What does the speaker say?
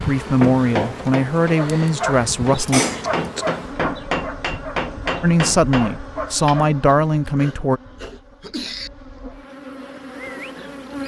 brief memorial when I heard a woman's dress rustling. Turning suddenly, saw my darling coming toward